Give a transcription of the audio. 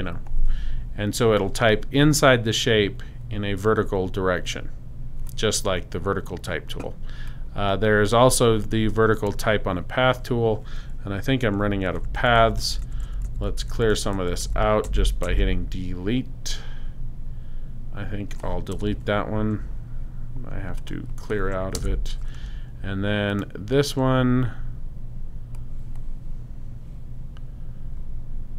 and so it'll type inside the shape in a vertical direction, just like the vertical type tool. There is also the vertical type on a path tool, and I think I'm running out of paths. Let's clear some of this out just by hitting delete. I think I'll delete that one. I have to clear out of it. And then this one,